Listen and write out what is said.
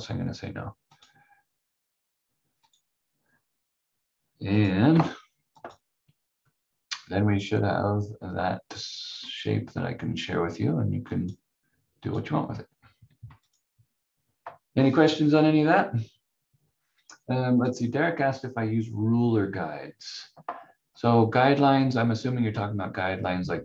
I'm going to say no. And then we should have that shape that I can share with you, and you can do what you want with it. Any questions on any of that? Let's see, Derek asked if I use ruler guides. So guidelines, I'm assuming you're talking about guidelines like